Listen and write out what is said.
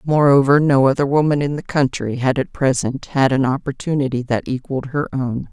Moreover, no other woman in the country had at present had an opportunity that equaled her own.